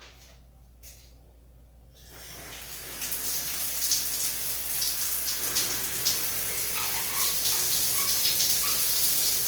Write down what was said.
(no speech)